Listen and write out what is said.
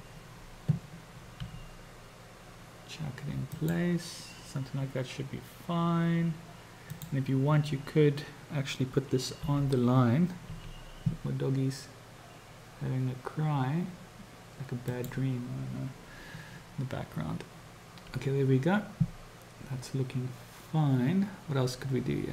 Chuck it in place. Something like that should be fine. And if you want, you could actually put this on the line. My doggy's having a cry, like a bad dream, I don't know, in the background. Okay, there we go. That's looking fine. What else could we do?